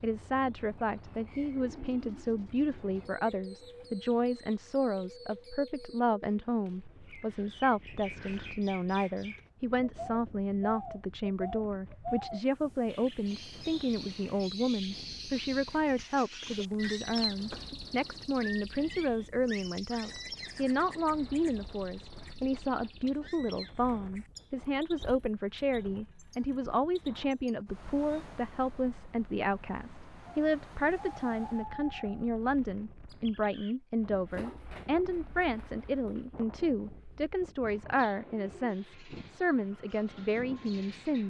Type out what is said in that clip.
It is sad to reflect that he who has painted so beautifully for others the joys and sorrows of perfect love and home was himself destined to know neither. He went softly and knocked at the chamber door, which Giroflée opened, thinking it was the old woman, for she required help for the wounded arm. Next morning the prince arose early and went out. He had not long been in the forest when he saw a beautiful little fawn. His hand was open for charity, and he was always the champion of the poor, the helpless, and the outcast. He lived part of the time in the country near London, in Brighton, in Dover, and in France and Italy, and too, Dickens' stories are, in a sense, sermons against very human sins.